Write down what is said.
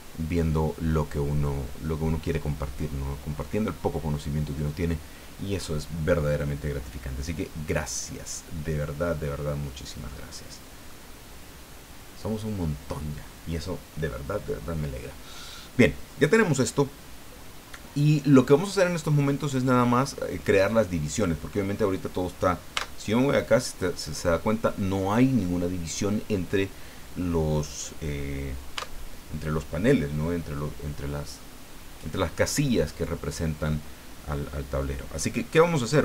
viendo lo que uno quiere compartir, ¿no? Compartiendo el poco conocimiento que uno tiene, y eso es verdaderamente gratificante. Así que gracias, de verdad, muchísimas gracias. Somos un montón ya, y eso de verdad me alegra. Bien, ya tenemos esto, y lo que vamos a hacer en estos momentos es nada más crear las divisiones, porque obviamente ahorita todo está, si yo me voy acá, se da cuenta, no hay ninguna división entre los paneles, ¿no? entre las casillas que representan al tablero. Así que, ¿qué vamos a hacer?